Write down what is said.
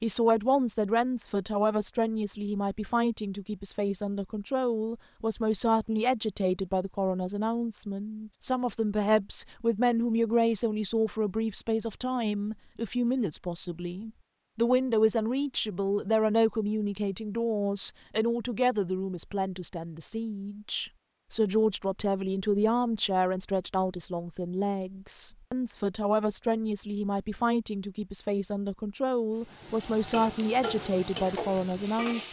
He saw at once that Ransford, however strenuously he might be fighting to keep his face under control, was most certainly agitated by the coroner's announcement. Some of them, perhaps, with men whom your Grace only saw for a brief space of time, a few minutes possibly. The window is unreachable, there are no communicating doors, and altogether the room is planned to stand a siege." Sir George dropped heavily into the armchair and stretched out his long thin legs. Ransford, however strenuously he might be fighting to keep his face under control, was most certainly agitated by the coroner's announcement.